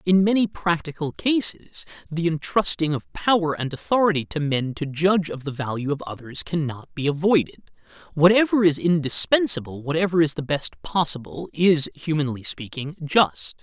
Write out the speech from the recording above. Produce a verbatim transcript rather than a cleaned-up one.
In many practical cases, the entrusting of power and authority to men to judge of the value of others cannot be avoided. Whatever is indispensable, whatever is the best possible, is, humanly speaking, just.